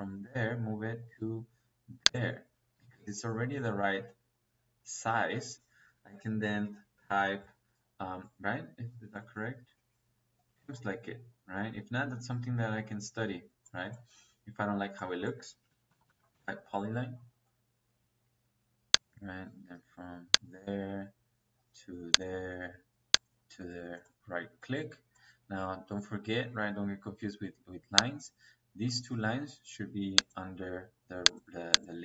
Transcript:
from there, move it to there. It's already the right size. I can then type, right? Is that correct? Looks like it, right? If not, that's something that I can study, right? If I don't like how it looks, type polyline, right? Then from there to there to there, right click. Now don't forget, right? Don't get confused with lines. These two lines should be under the